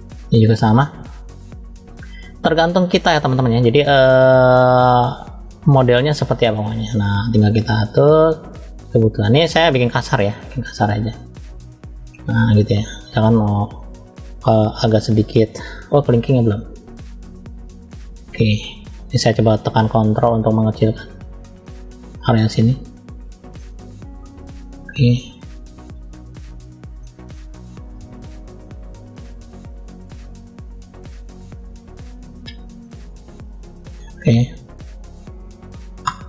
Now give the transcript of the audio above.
Ini juga sama. Tergantung kita ya teman-teman ya. Jadi modelnya seperti apa pokoknya. Nah, tinggal kita atur. Kebetulan ini saya bikin kasar ya, bikin kasar aja. Nah, gitu ya. Jangan mau agak sedikit. Oh, kelingkingnya belum. Oke, ini saya coba tekan kontrol untuk mengecilkan area sini. Oke. Oke.